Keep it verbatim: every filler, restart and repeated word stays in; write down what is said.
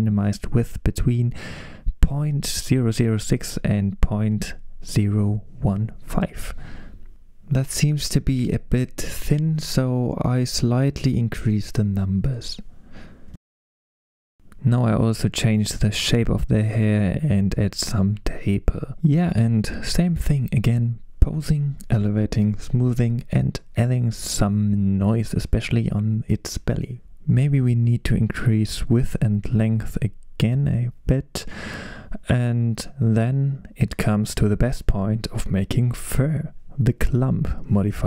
minimized width between zero point zero zero six and zero point zero one five. That seems to be a bit thin, so I slightly increased the numbers. Now I also changed the shape of the hair and add some taper. Yeah, and same thing again, posing, elevating, smoothing and adding some noise, especially on its belly. Maybe we need to increase width and length again a bit. And then it comes to the best point of making fur, the clump modifier.